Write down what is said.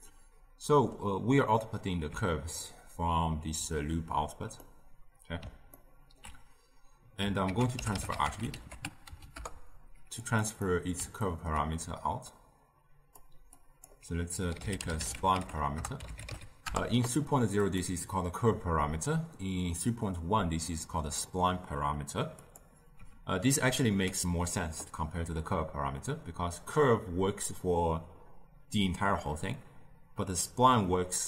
So we are outputting the curves from this loop output. Okay. And I'm going to transfer attribute to transfer its curve parameter out. So let's take a spline parameter. In 3.0, this is called a curve parameter. In 3.1, this is called a spline parameter. This actually makes more sense compared to the curve parameter, because curve works for the entire whole thing, but the spline works